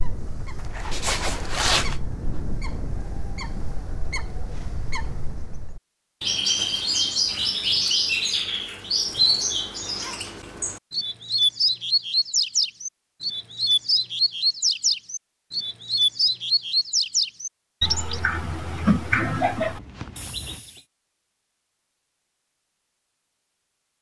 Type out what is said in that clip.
(no speech)